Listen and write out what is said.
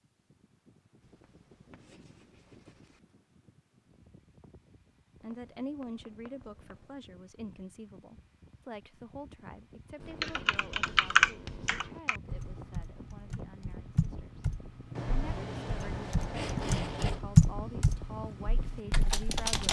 And that anyone should read a book for pleasure was inconceivable. Liked the whole tribe, except a little girl of about 8, a child, it was said, of one of the unmarried sisters. I never discovered which called all these tall, white-faced, heavy-browed women